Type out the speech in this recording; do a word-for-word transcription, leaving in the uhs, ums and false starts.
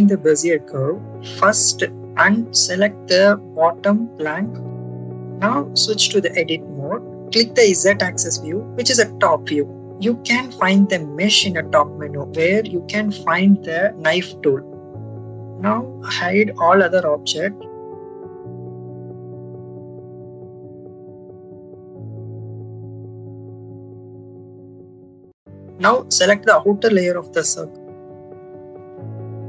the Bezier curve first and select the bottom plank. Now switch to the edit mode. Click the Z-axis view, which is a top view. You can find the mesh in a top menu where you can find the knife tool. Now hide all other objects. Now select the outer layer of the circle.